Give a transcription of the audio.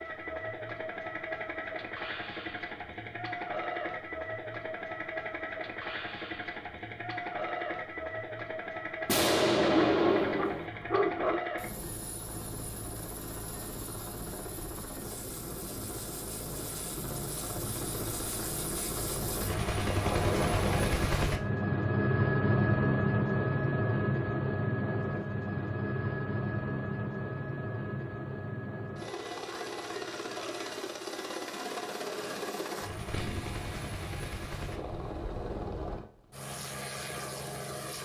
(no speech)